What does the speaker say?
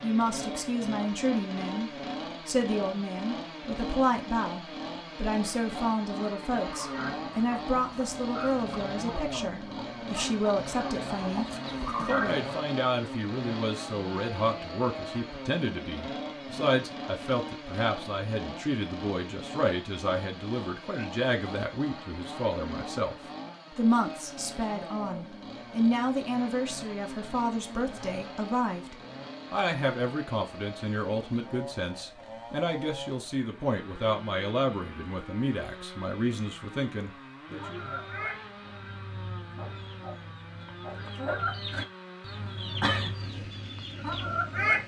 "You must excuse my intruding, ma'am," said the old man, with a polite bow, "but I'm so fond of little folks, and I've brought this little girl of yours a picture, if she will accept it from me." "Thought I'd find out if he really was so red-hot to work as he pretended to be. Besides, I felt that perhaps I hadn't treated the boy just right, as I had delivered quite a jag of that wheat to his father myself." The months sped on, and now the anniversary of her father's birthday arrived. "I have every confidence in your ultimate good sense, and I guess you'll see the point without my elaborating with a meat axe my reasons for thinking that you..."